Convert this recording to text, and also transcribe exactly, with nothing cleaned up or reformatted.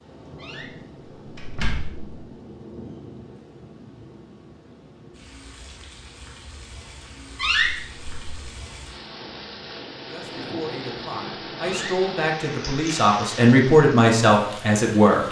Just before eight o'clock, I strolled back to the police office and reported myself, as it were.